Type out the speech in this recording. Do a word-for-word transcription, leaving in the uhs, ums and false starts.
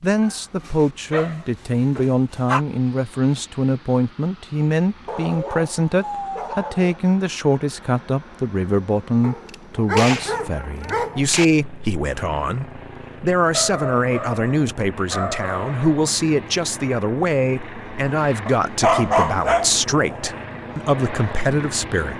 Thence the poacher, detained beyond time in reference to an appointment he meant being present at, had taken the shortest cut up the river bottom to Rugg's Ferry. You see, he went on, there are seven or eight other newspapers in town who will see it just the other way, and I've got to keep the balance straight. Of the competitive spirit